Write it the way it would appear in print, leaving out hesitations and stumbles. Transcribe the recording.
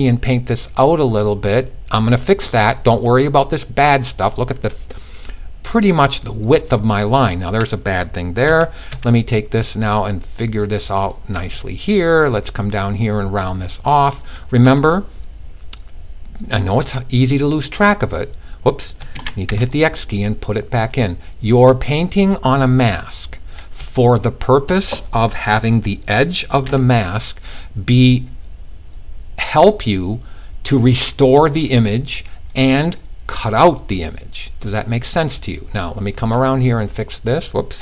and paint this out a little bit. I'm going to fix that. Don't worry about this bad stuff. Look at the pretty much the width of my line. Now there's a bad thing there. Let me take this now and figure this out nicely here. Let's come down here and round this off. Remember, I know it's easy to lose track of it. Whoops, need to hit the X key and put it back in. You're painting on a mask for the purpose of having the edge of the mask help you to restore the image and cut out the image. Does that make sense to you? Now let me come around here and fix this. Whoops.